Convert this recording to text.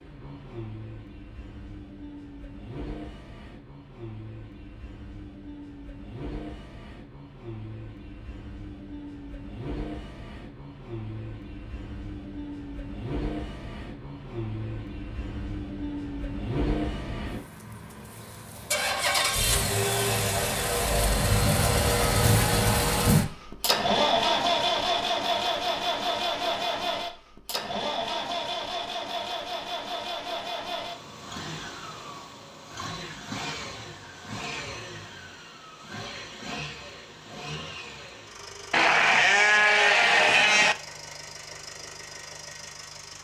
(no speech)